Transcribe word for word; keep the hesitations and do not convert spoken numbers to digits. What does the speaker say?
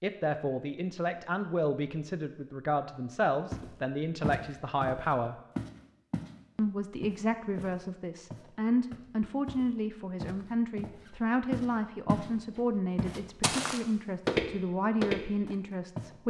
If therefore the intellect and will be considered with regard to themselves, then the intellect is the higher power. Was the exact reverse of this, and, unfortunately for his own country, throughout his life he often subordinated its particular interests to the wider European interests.